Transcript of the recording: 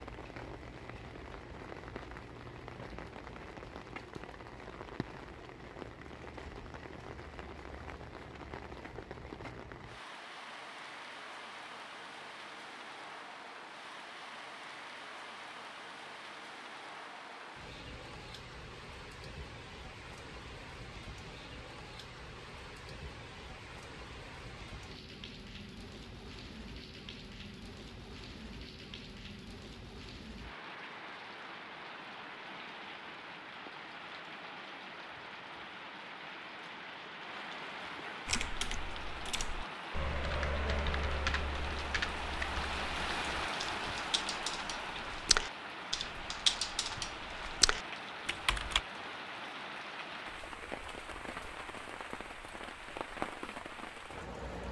(no speech)